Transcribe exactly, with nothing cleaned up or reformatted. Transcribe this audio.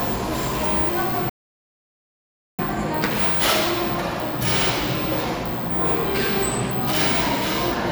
(no speech)